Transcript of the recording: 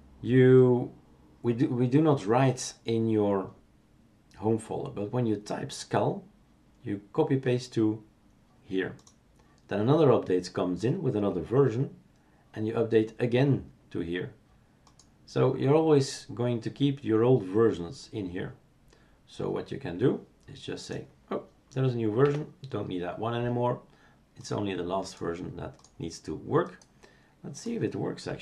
we do not write in your home folder, but when you type skull, you copy paste to here. Then another update comes in with another version, and you update again to here. So you're always going to keep your old versions in here. So what you can do is just say, oh, there's a new version, don't need that one anymore. It's only the last version that needs to work. Let's see if it works actually.